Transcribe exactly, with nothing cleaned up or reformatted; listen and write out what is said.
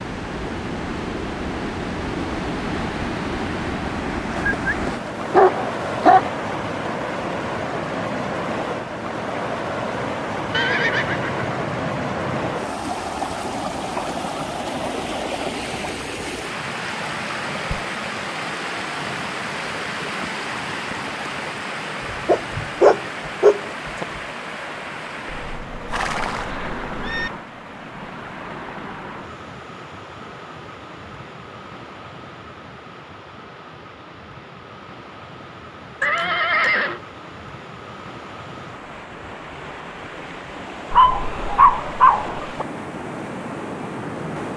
(no speech)